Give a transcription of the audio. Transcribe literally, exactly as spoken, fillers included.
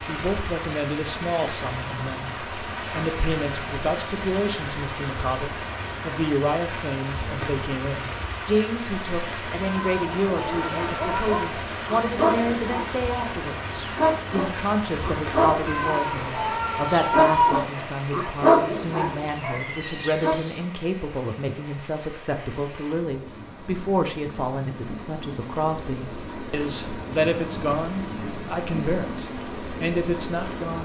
We both recommended a small sum from them, and the payment without stipulation to Mister Micawber of the Uriah claims as they came in. James, who took at any rate a year or two to make his proposal, wanted to be married the next day afterwards. He was conscious that his poverty worried him, of that backwardness on his part assuming manhood which had rendered him incapable of making himself acceptable to Lily before she had fallen into the clutches of Crosbie. Is that if it's gone I can bear it, and if it's not gone